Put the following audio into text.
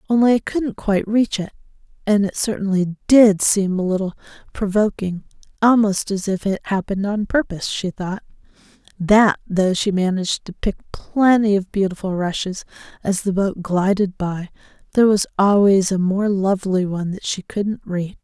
only I couldn't quite reach it, and it certainly did seem a little provoking, almost as if it happened on purpose, she thought. That, though she managed to pick plenty of beautiful rushes as the boat glided by, there was always a more lovely one that she couldn't reach.